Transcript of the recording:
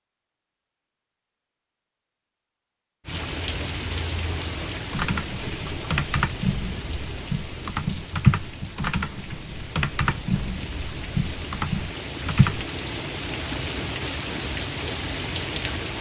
(no speech)